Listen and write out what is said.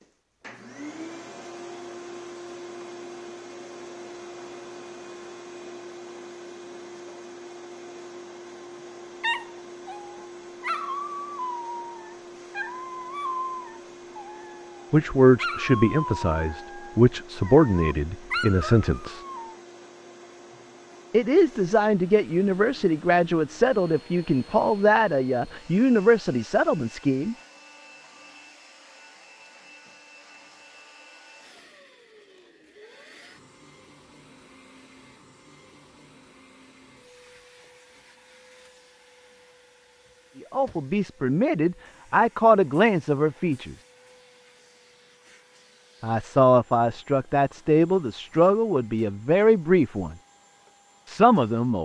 Which words should be emphasized, which subordinated, in a sentence? It is designed to get university graduates settled, if you can call that a university settlement scheme. The awful beast permitted, I caught a glance of her features. I saw if I struck that stable, the struggle would be a very brief one. Some of them